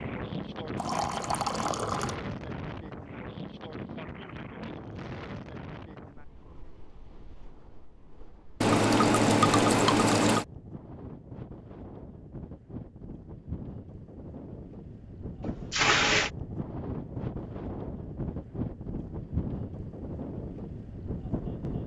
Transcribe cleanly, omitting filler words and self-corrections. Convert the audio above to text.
(no speech)